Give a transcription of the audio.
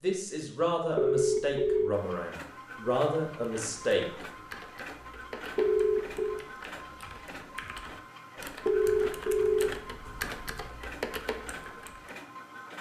This is rather a mistake, Romeran. Rather a mistake.